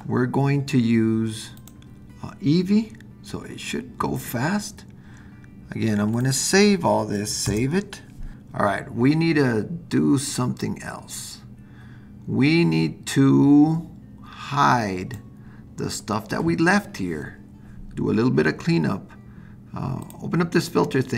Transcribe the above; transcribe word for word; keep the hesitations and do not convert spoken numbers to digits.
We're going to use uh, Eevee, so it should go fast. Again, I'm going to save all this, save it. All right, we need to do something else. We need to hide the stuff that we left here. Do a little bit of cleanup. Uh, open up this filter thing.